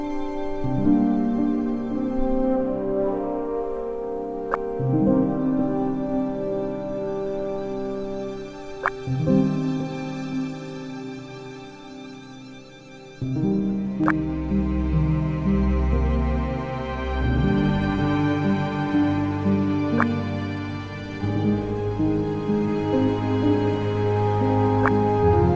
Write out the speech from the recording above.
(no speech)